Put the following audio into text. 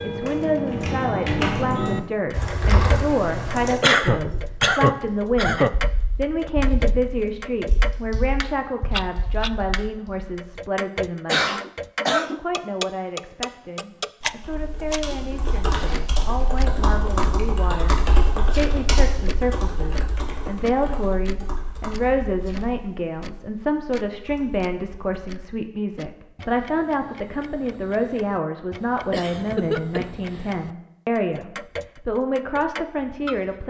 Its windows and skylights were black with dirt, and its door, tied up with those, flapped in the wind. Then we came into busier streets, where ramshackle cabs drawn by lean horses spluttered through the mud. I didn't quite know what I had expected. A sort of fairyland eastern city, all white marble and blue water, with stately Turks and surplices, and veiled houris, and roses and nightingales, and some sort of string band discoursing sweet music. But I found out that the company of the Rosy Hours was not what I had known it in 1910. But when we crossed the frontier at a place